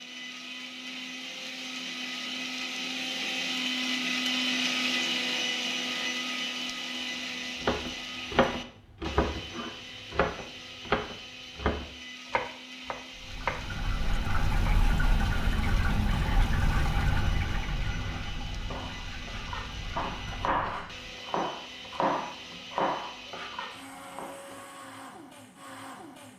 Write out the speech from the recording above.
(no speech)